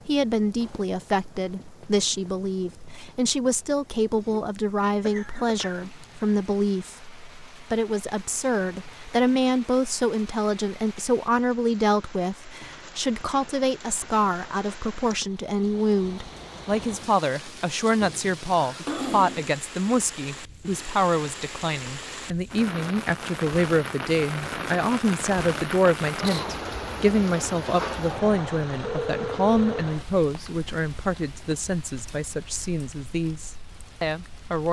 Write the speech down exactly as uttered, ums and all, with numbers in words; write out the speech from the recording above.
He had been deeply affected, this she believed, and she was still capable of deriving pleasure from the belief. But it was absurd that a man both so intelligent and so honorably dealt with should cultivate a scar out of proportion to any wound. Like his father, Ashur Natsir Pal fought against the Muski, whose power was declining. In the evening, after the labor of the day, I often sat at the door of my tent, giving myself up to the full enjoyment of that calm and repose which are imparted to the senses by such scenes as these.